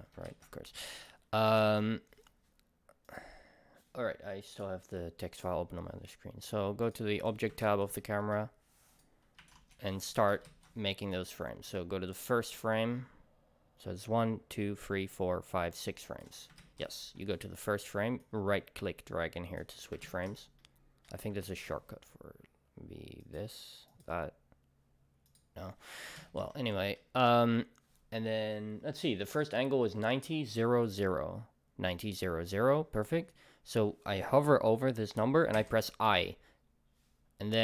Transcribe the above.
right, of course. All right, I still have the text file open on my other screen. So go to the object tab of the camera and start making those frames. So go to the first frame. So it's 1, 2, 3, 4, 5, 6 frames. Yes, you go to the first frame, right click, drag in here to switch frames. I think there's a shortcut for maybe this, that. No. Well, anyway, and then let's see, the first angle is 90, 0, 0. 90, 0, 0, perfect. So I hover over this number and I press I.